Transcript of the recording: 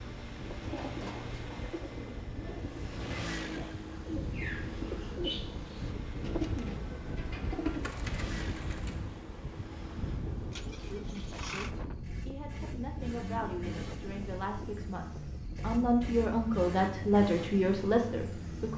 During the last 6 months. Unknown to your uncle, that letter to your solicitor